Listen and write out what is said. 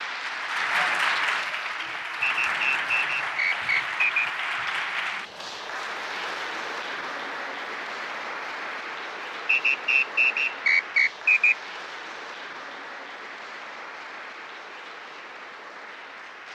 (no speech)